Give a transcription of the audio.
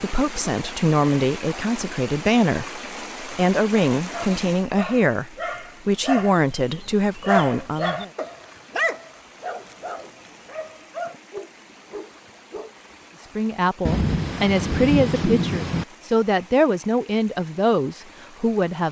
The Pope sent to Normandy a consecrated banner, and a ring containing a hare, which he warranted to have grown on the head. Spring apple, and as pretty as a picture, so that there was no end of those who would have